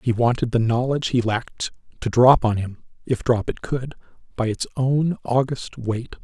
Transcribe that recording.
He wanted the knowledge he lacked to drop on him, if drop it could, by its own august weight.